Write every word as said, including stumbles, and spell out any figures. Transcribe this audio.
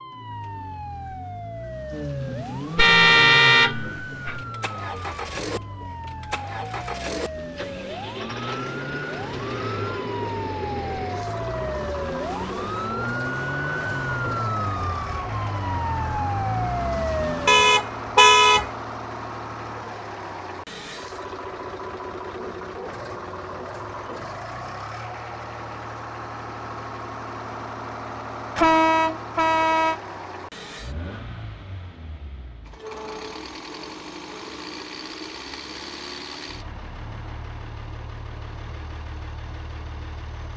(no speech)